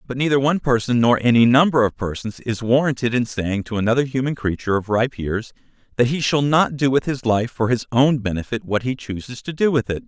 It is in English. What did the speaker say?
But neither one person nor any number of persons is warranted in saying to another human creature of ripe years that he shall not do with his life for his own benefit what he chooses to do with it.